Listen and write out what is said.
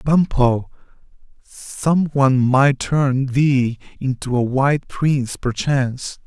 Bumpo, someone might turn thee into a white prince perchance.